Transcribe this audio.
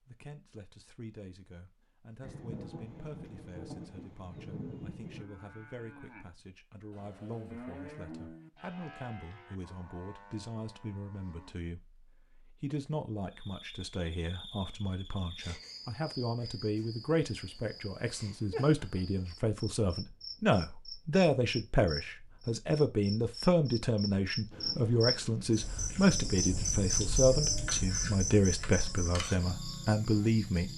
The Kent left us 3 days ago, and as the wind has been perfectly fair since her departure, I think she will have a very quick passage and arrive long before this letter. Admiral Campbell, who is on board, desires to be remembered to you. He does not like much to stay here after my departure. I have the honour to be, with the greatest respect, your Excellency's most obedient and faithful servant. No, there they should perish, has ever been the firm determination of your Excellency's most obedient and faithful servant, my dearest, best beloved Emma, and believe me,